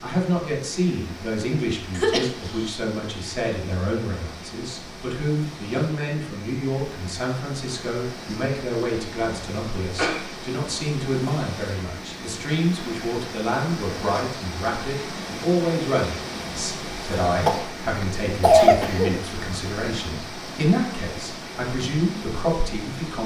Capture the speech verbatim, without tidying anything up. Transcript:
I have not yet seen those English beauties of which so much is said in their own romances, but whom the young men from New York and San Francisco who make their way to Gladstonopolis do not seem to admire very much. The streams which watered the land were bright and rapid, and always running, said I, having taken two or three minutes for consideration. In that case, I presume the property would be